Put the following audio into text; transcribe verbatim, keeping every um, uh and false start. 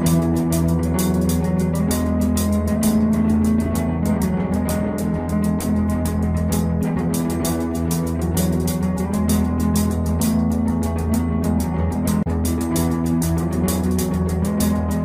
(no speech)